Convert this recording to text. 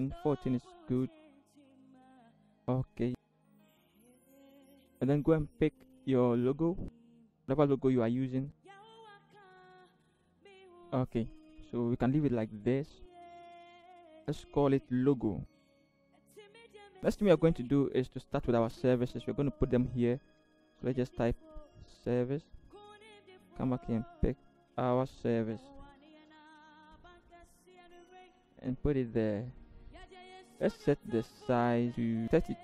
14 is good. Okay. And then go and pick your logo, whatever logo you are using. Okay, so we can leave it like this. Let's call it logo. Next thing we are going to do is to start with our services. We're going to put them here. So let's just type service. Come back here and pick our service and put it there. Let's set the size to 32.